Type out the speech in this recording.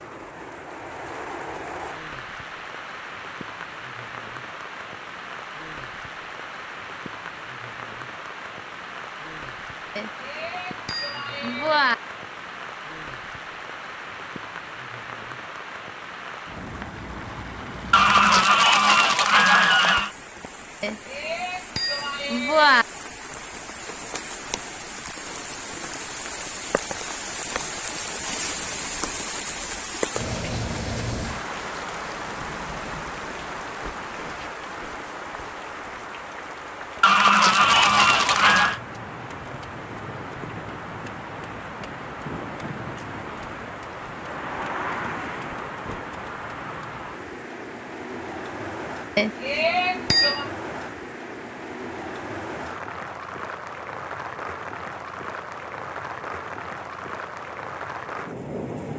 Buah. Buah.